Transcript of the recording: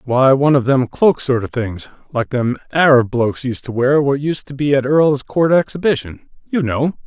Why, one of them cloak sort of things, like them Arab blokes used to wear what used to be at Earl's Court Exhibition. You know.